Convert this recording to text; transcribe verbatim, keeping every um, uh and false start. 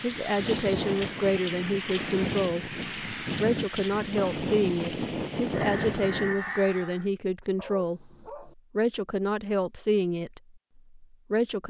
His agitation was greater than he could control. Rachel could not help seeing it. His agitation was greater than he could control. Rachel could not help seeing it. Rachel